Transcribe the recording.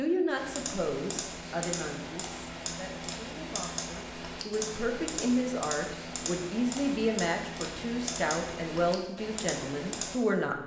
Do you not suppose, Adeimantus, that a single boxer, who is perfect in his art, would easily be a match for two stout and well to do gentlemen who were not